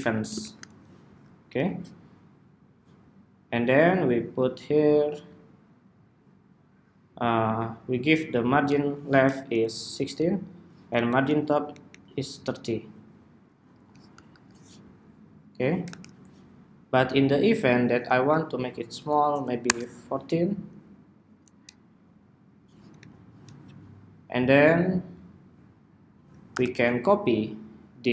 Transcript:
fence. Okay, and then we put here, we give the margin left is 16 and margin top is 30. Okay, but in the event that I want to make it small, maybe 14, and then we can copy